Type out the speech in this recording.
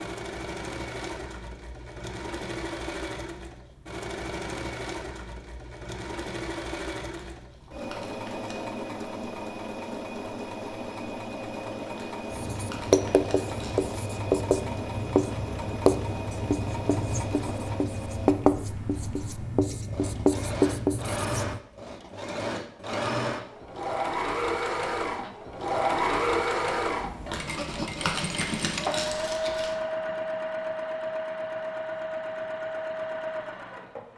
(no speech)